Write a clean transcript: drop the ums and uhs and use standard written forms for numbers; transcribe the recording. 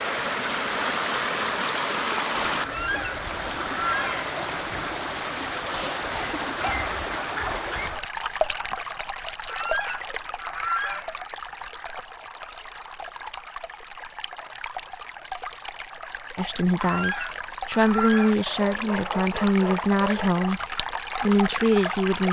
In his eyes, tremblingly assured him that Montoni was not at home, and entreated he would